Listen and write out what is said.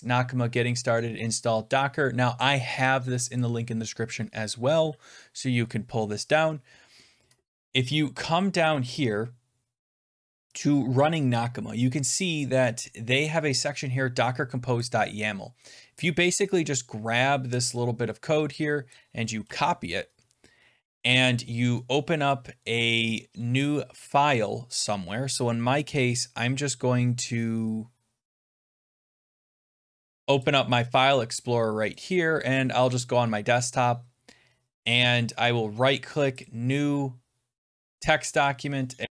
Nakama getting started, install Docker. Now I have this in the link in the description as well, so you can pull this down. If you come down here to running Nakama, you can see that they have a section here, dockercompose.yaml. If you basically just grab this little bit of code here and you copy it and you open up a new file somewhere. So in my case, I'm just going to open up my file explorer right here, and I'll just go on my desktop and I will right click new text document